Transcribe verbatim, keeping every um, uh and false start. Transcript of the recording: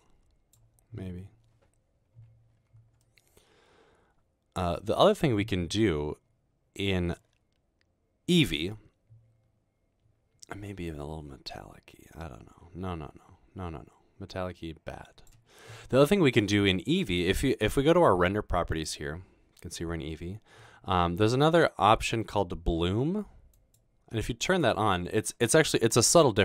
Maybe. Uh, the other thing we can do in Eevee, maybe even a little Metallic-y, I don't know. No, no, no. No, no, no. Metallic-y, bad. The other thing we can do in Eevee, if, you, if we go to our render properties here, you can see we're in Eevee, um, there's another option called Bloom. And if you turn that on, it's it's actually it's a subtle difference.